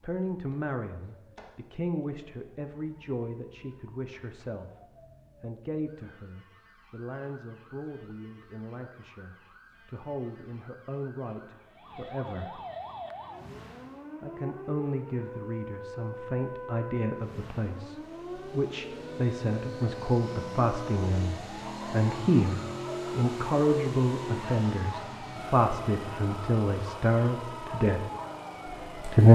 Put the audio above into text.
Turning to Mariam, the king wished her every joy that she could wish herself, and gave to her the lands of Broadweald in Lancashire, to hold in her own right forever. I can only give the reader some faint idea of the place, which, they said, was called the Fasting Room, and here incorrigible offenders fasted until they starved to death.